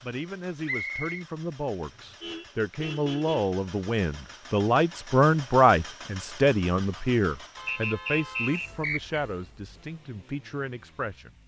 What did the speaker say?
But even as he was turning from the bulwarks, there came a lull of the wind. The lights burned bright and steady on the pier, and a face leaped from the shadows, distinct in feature and expression.